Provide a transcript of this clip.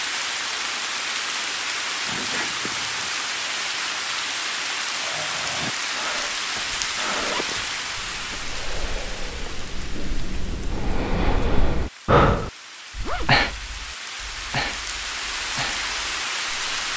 (no speech)